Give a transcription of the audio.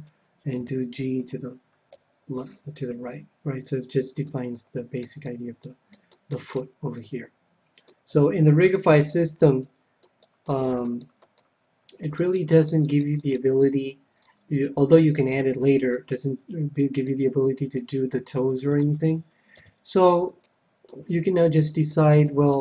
and do G to the right, so it just defines the basic idea of the foot over here. So in the Rigify system, it really doesn't give you the ability, although you can add it later, it doesn't give you the ability to do the toes or anything. So you can now just decide, well,